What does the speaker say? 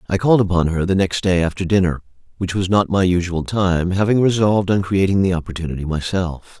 I called upon her the next day after dinner, which was not my usual time, having resolved on creating the opportunity myself.